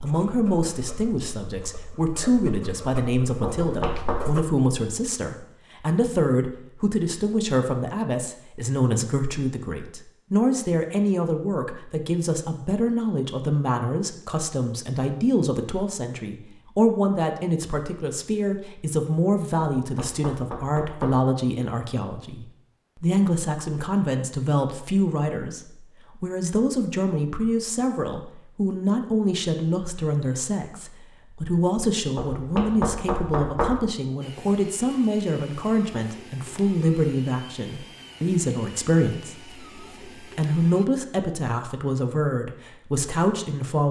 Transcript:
Among her most distinguished subjects were two religious by the names of Matilda, one of whom was her sister, and the third, who to distinguish her from the abbess, is known as Gertrude the Great. Nor is there any other work that gives us a better knowledge of the manners, customs, and ideals of the 12th century, or one that, in its particular sphere, is of more value to the student of art, philology, and archaeology. The Anglo-Saxon convents developed few writers, whereas those of Germany produced several who not only shed luster on their sex, but who also showed what woman is capable of accomplishing when accorded some measure of encouragement and full liberty of action, reason, or experience. And her noblest epitaph, it was averred, was couched in the following